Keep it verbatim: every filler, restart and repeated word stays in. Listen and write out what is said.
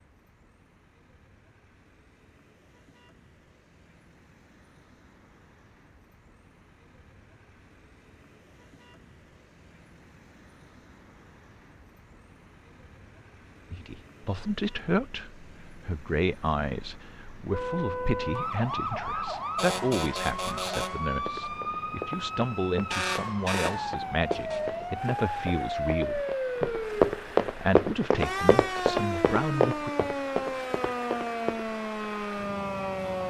Wasn't it hurt? Her grey eyes were full of pity and interest. That always happens, said the nurse. If you stumble into someone else's magic, it never feels real. And would have taken some brown liquid